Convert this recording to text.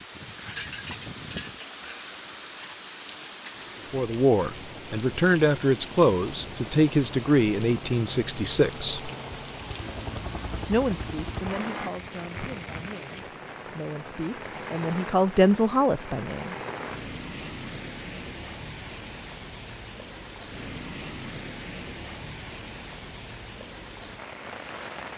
for the war and returned after its close to take his degree in 1866. No one speaks, and then he calls John Quinn by name. No one speaks, and then he calls Denzil Hollis by name.